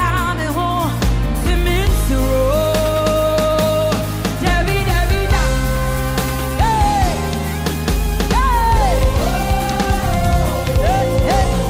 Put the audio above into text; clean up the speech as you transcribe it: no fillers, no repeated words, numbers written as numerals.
(no speech)